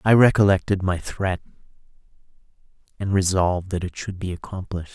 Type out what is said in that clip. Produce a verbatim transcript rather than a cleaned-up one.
I recollected my threat and resolved that it should be accomplished.